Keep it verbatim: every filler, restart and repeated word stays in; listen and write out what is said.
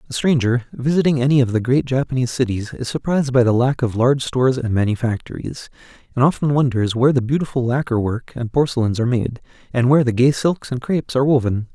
A stranger visiting any of the great Japanese cities is surprised by the lack of large stores and manufactories, and often wonders where the beautiful lacquer work and porcelains are made, and where the gay silks and crepes are woven.